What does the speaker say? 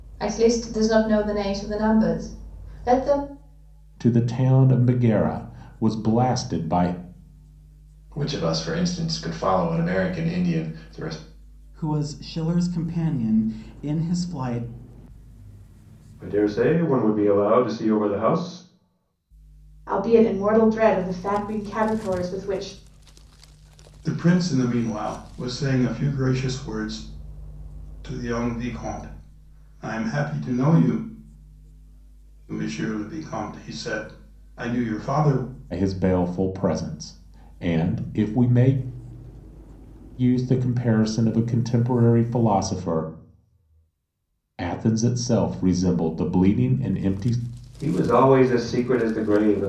As Liszt does not know the names of the numbers, let them... To the town of Megara was blasted by... Which of us, for instance, could follow an American Indian through who was Schiller's companion in his flight? I dare say one would be allowed to see over the house. Albeit in mortal dread of the fat-green caterpillars with which... The prince, in the meanwhile, was saying a few gracious words to the young Vicomte. I am happy to know you, Monsieur le Vicomte, he said. I knew your father. His baleful presence, and, if we may use the comparison of a contemporary philosopher, Athens itself resembled the bleeding and empty... He was always as secret as the grave.